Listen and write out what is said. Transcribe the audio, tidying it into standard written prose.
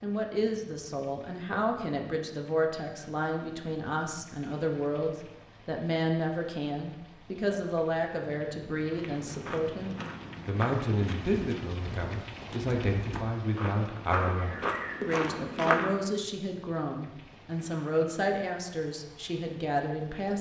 And what is the soul, and how can it bridge the vortex lying between us and other worlds that man never can, because of the lack of air to breathe and support him? The mountain invisible account is identified with Mount Ararat. She arranged the fall roses she had grown, and some roadside asters she had gathered in passing.